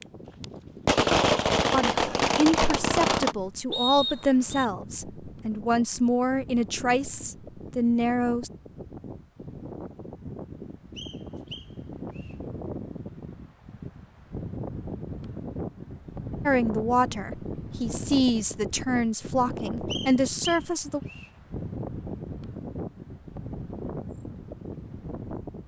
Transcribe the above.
but imperceptible to all but themselves, and once more in a trice the narrow the water, he sees the terns flocking, and the surface of the